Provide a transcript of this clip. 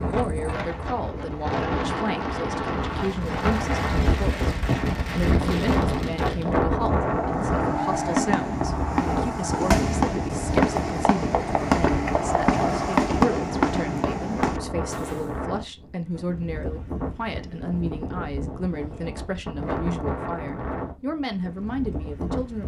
The warrior rather crawled than walked on each flank so as to catch occasional glimpses between the bullets. And every few minutes the man came to a halt and suffered hostile sounds, with an acuteness of organs that would be scarcely conceivable to a man in the set of words, returned Laban, whose face was a little flushed, and whose ordinarily quiet and unmeaning eyes glimmered with an expression of unusual fire. Your men have reminded me of the children of